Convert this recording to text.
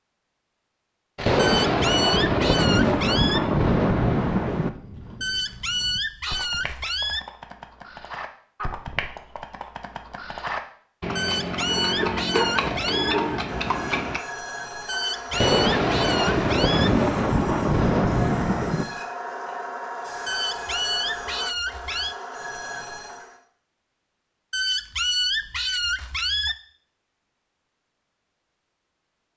(no speech)